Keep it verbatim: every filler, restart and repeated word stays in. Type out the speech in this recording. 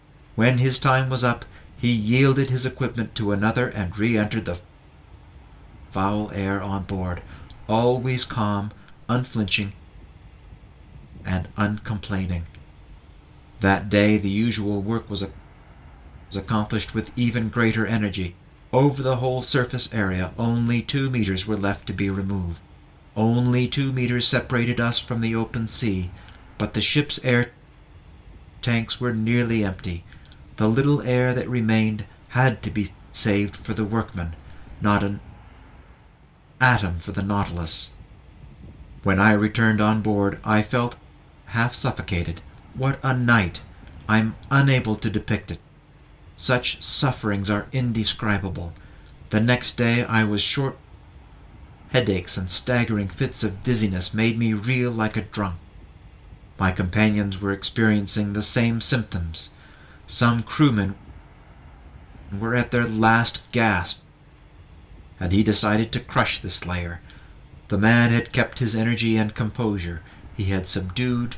When his time was up he yielded his equipment to another and re-entered the foul air on board, always calm, unflinching, and uncomplaining. That day the usual work was accomplished with even greater energy. Over the whole surface area only two meters were left to be removed. Only two meters separated us from the open sea, but the ship's air tanks were nearly empty. The little air that remained had to be saved for the workmen, not an atom for the Nautilus. When I returned on board, I felt half suffocated. What a night! I'm unable to depict it. Such sufferings are indescribable. The next day I was short. Headaches and staggering fits of dizziness made me reel like a drunk. My companions were experiencing the same symptoms. Some crewmen were at their last gasp, and he decided to crush the slayer. The man had kept his energy and composure. He had subdued